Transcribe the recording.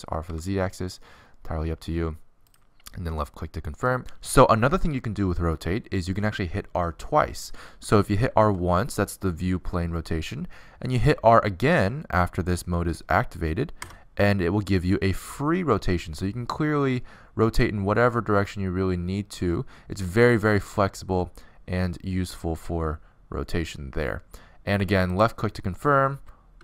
R for the Z-axis, entirely up to you. And then left click to confirm. So another thing you can do with rotate is you can actually hit R twice. So if you hit R once, that's the view plane rotation, and you hit R again after this mode is activated, and it will give you a free rotation. So you can clearly rotate in whatever direction you really need to. It's very, very flexible and useful for rotation there. And again, left click to confirm,